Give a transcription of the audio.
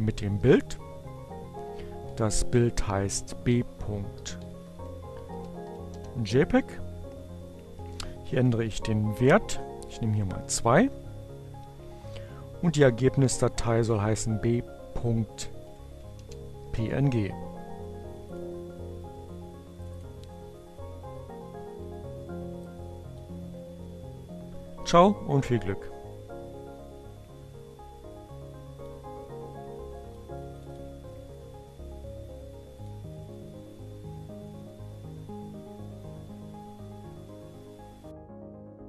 mit dem Bild. Das Bild heißt b.jpg. Hier ändere ich den Wert. Ich nehme hier mal 2. Und die Ergebnisdatei soll heißen b.png. Ciao und viel Glück.